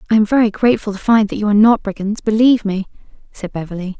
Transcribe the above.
"I'm very grateful to find that you are not brigands, believe me," said Beverly.